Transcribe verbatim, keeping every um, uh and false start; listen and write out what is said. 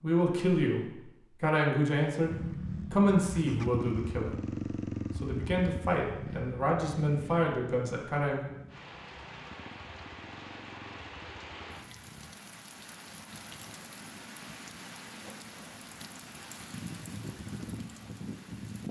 We will kill you. Kara and Guja answered, come and see who will do the killing. So they began to fight, and the Raja's men fired their guns at Kara and